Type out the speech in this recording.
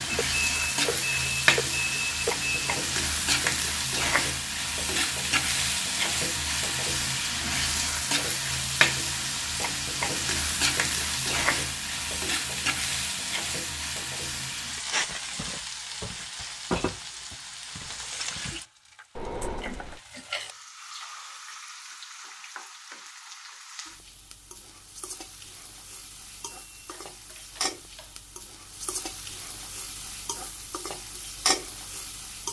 (no speech)